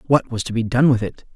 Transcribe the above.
What was to be done with it?